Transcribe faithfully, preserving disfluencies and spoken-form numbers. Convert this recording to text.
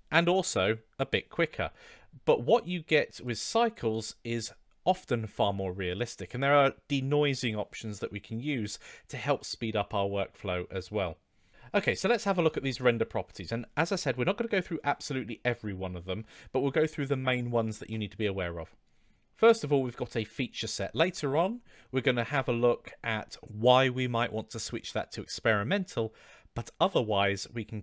and also a bit quicker. But what you get with cycles is often far more realistic, and there are denoising options that we can use to help speed up our workflow as well. Okay, so let's have a look at these render properties, and as I said, we're not going to go through absolutely every one of them, but we'll go through the main ones that you need to be aware of. First of all, we've got a feature set. Later on, we're going to have a look at why we might want to switch that to experimental, but otherwise we can